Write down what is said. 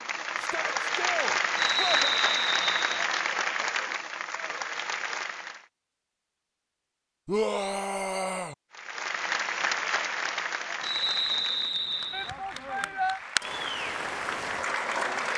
Stand still! Welcome.